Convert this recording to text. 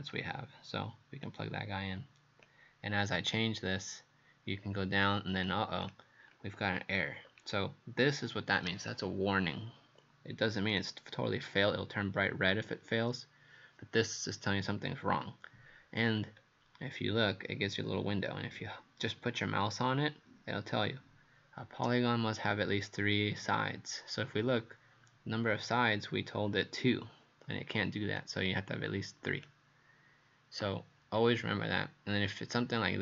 That's what we have. So we can plug that guy in. And as I change this, you can go down and then we've got an error. So this is what that means. That's a warning. It doesn't mean it's totally failed. It'll turn bright red if it fails, but this is telling you something's wrong. And if you look, it gives you a little window, and if you just put your mouse on it, it'll tell you a polygon must have at least 3 sides. So if we look, number of sides, we told it 2, and it can't do that, so you have to have at least 3. So always remember that. And then if it's something like